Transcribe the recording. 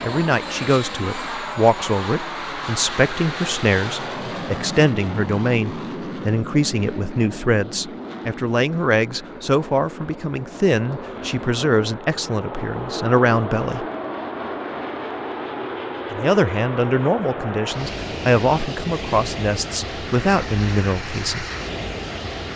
Every night she goes to it, walks over it, inspecting her snares, extending her domain, and increasing it with new threads. After laying her eggs, so far from becoming thin, she preserves an excellent appearance and a round belly. On the other hand, under normal conditions, I have often come across nests without any mineral casing.